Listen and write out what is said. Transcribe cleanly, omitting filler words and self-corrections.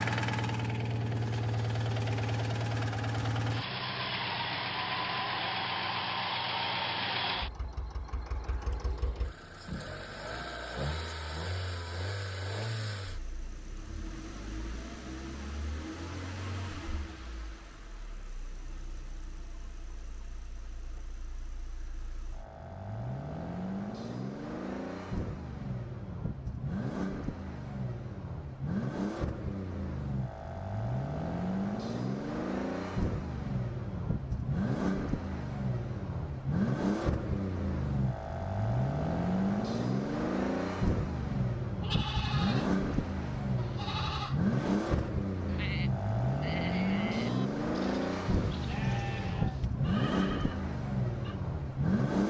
(no speech)